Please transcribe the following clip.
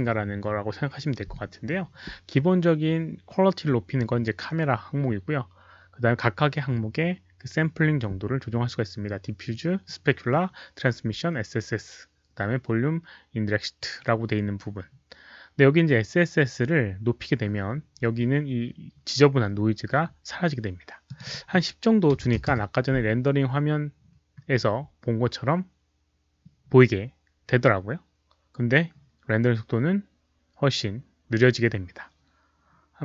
라는 거라고 생각하시면 될 것 같은데요. 기본적인 퀄리티를 높이는 건 이제 카메라 항목이고요. 그 다음에 각각의 항목의 그 샘플링 정도를 조정할 수가 있습니다. 디퓨즈, 스페큘라, 트랜스미션, SSS, 그 다음에 볼륨, 인디렉트라고 되어 있는 부분. 근데 여기 이제 SSS를 높이게 되면 여기는 이 지저분한 노이즈가 사라지게 됩니다. 한 10 정도 주니까 아까 전에 렌더링 화면에서 본 것처럼 보이게 되더라고요. 근데 렌더링 속도는 훨씬 느려지게 됩니다.